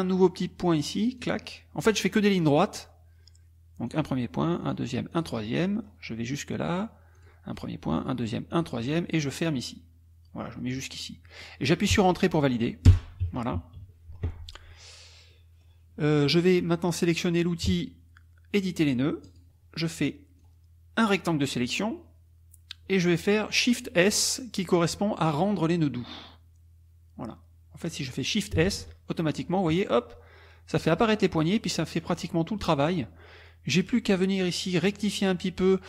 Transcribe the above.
Un nouveau petit point ici, clac. En fait, je fais que des lignes droites. Donc un premier point, un deuxième, un troisième. Je vais jusque là. Un premier point, un deuxième, un troisième. Et je ferme ici. Voilà, je mets jusqu'ici. Et j'appuie sur Entrée pour valider. Voilà. Je vais maintenant sélectionner l'outil Éditer les nœuds. Je fais un rectangle de sélection. Et je vais faire Shift S qui correspond à rendre les nœuds doux. Voilà. En fait, si je fais Shift S, automatiquement, vous voyez, hop, ça fait apparaître les poignées, puis ça fait pratiquement tout le travail. J'ai plus qu'à venir ici rectifier un petit peu